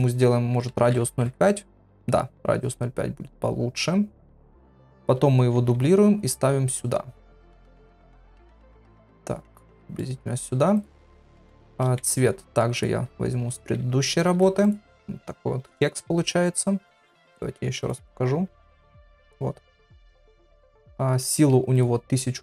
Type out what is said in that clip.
Мы сделаем, может, радиус 0,5. Да, радиус 0,5 будет получше. Потом мы его дублируем и ставим сюда. Так, приблизительно сюда. Цвет также я возьму с предыдущей работы. Вот такой вот хекс получается. Давайте я еще раз покажу. Вот. Силу у него 1000